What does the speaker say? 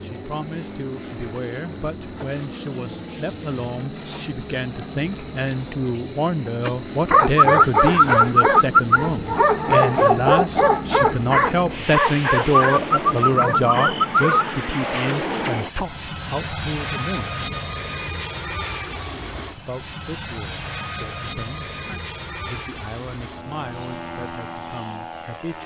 She promised to beware, but when she was left alone, she began to think and to wonder what there could be in the second room, and at last she could not help setting the door a little ajar just to peep in and pop out to the moon. "Spoke good words," said the prince, with the ironic smile that had become habitual